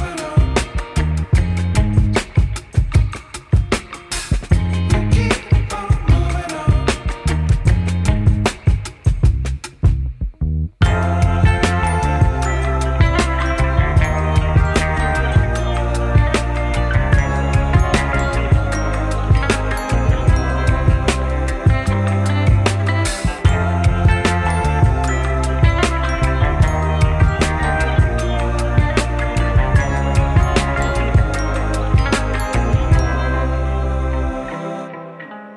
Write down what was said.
(no speech)